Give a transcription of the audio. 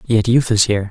Yet youth is here.